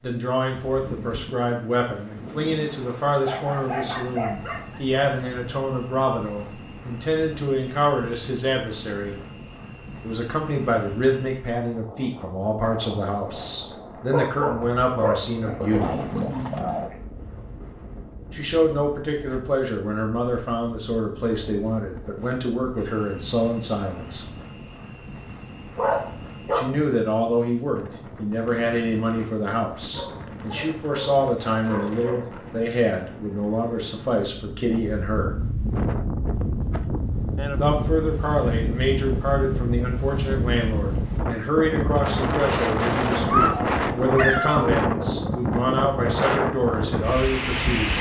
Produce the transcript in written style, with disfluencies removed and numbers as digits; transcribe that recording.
Then drawing forth the proscribed weapon, and flinging it to the farthest corner of the saloon, he added in a tone of bravado, intended to encowardice his adversary. It was accompanied by the rhythmic padding of feet from all parts of the house. Then the curtain went up on a scene of beauty. She showed no particular pleasure when her mother found the sort of place they wanted, but went to work with her in sullen silence. She knew that although he worked, he never had any money for the house, and she foresaw the time when the little they had would no longer suffice for Kitty and her. Without further parley, the Major parted from the unfortunate landlord, and hurried across the threshold into the street, whither the Collins, who had gone out by separate doors, had already pursued him.